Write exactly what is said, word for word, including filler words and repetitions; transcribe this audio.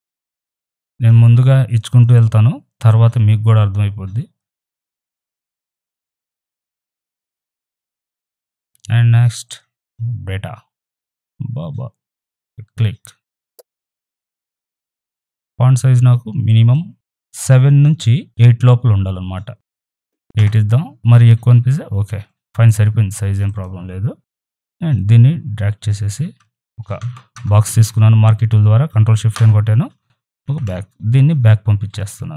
నేను ముందుగా ఇచ్చుకుంటూ వెళ్తాను, తర్వాత మీకు కూడా అర్థమైపోద్ది. And next beta Baba click. Font size నాకు మినిమం సెవెన్ నుంచి ఎయిట్ లోపల ఉండాలన్నమాట. ఎయిట్ ఇద్దాం, మరి ఎక్కువ అనిపిస్తే ఓకే ఫైన్, సరిపోయింది, సైజ్ ఏం ప్రాబ్లం లేదు. అండ్ దీన్ని డ్రాగ్ చేసేసి ఒక బాక్స్ తీసుకున్నాను మార్కెట్ టూల్ ద్వారా, కంట్రోల్ షిఫ్ట్ అని కొట్టాను, ఒక బ్యాక్, దీన్ని బ్యాక్ పంపించేస్తున్నాను.